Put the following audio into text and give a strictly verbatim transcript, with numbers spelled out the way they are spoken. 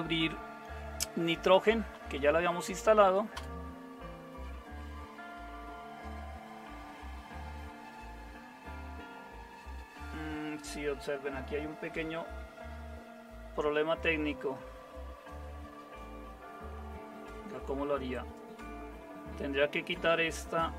abrir Nitrogen, que ya lo habíamos instalado. Mm, sí, observen, aquí hay un pequeño problema técnico. ¿Cómo lo haría? Tendría que quitar esta